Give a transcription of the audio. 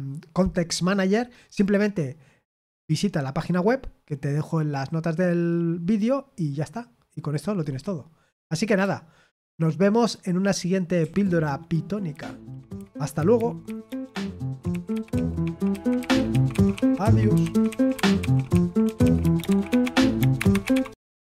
Context Manager, simplemente visita la página web que te dejo en las notas del vídeo y ya está. Y con esto lo tienes todo. Así que nada, nos vemos en una siguiente píldora pitónica. Hasta luego. Adiós.